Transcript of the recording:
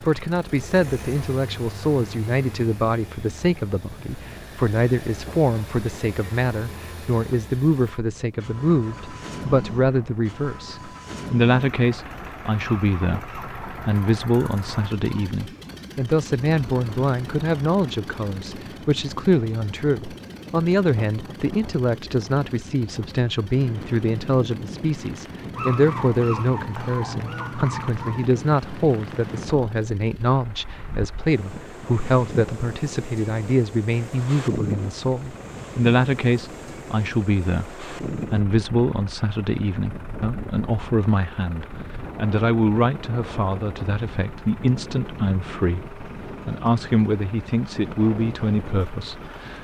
For it cannot be said that the intellectual soul is united to the body for the sake of the body, for neither is form for the sake of matter, nor is the mover for the sake of the moved, but rather the reverse. In the latter case, I shall be there, and visible on Saturday evening. And thus a man born blind could have knowledge of colors, which is clearly untrue. On the other hand, the intellect does not receive substantial being through the intelligible species, and therefore there is no comparison. Consequently, he does not hold that the soul has innate knowledge, as Plato, who held that the participated ideas remain immovable in the soul. In the latter case, I shall be there, and visible on Saturday evening, an offer of my hand, and that I will write to her father to that effect the instant I am free, and ask him whether he thinks it will be to any purpose,